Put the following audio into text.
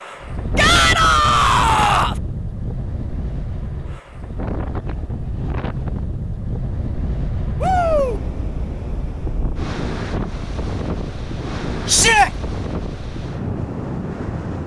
Get off! Woo! Shit!